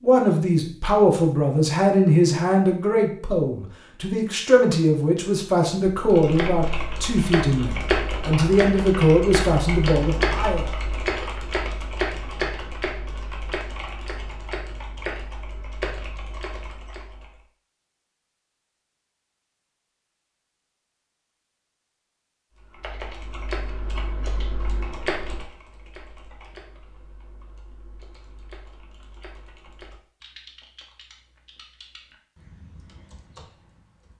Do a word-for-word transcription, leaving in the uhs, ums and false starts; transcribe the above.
One of these powerful brothers had in his hand a great pole, to the extremity of which was fastened a cord of about two feet in length, and to the end of the cord was fastened a ball of iron.